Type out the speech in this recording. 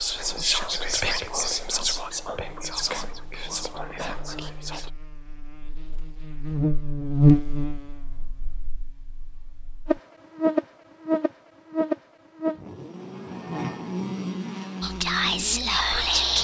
Die slowly.